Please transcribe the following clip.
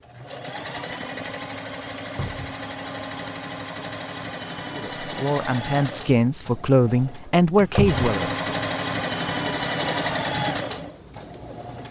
Wore and tanned skins for clothing and were cave dwellers.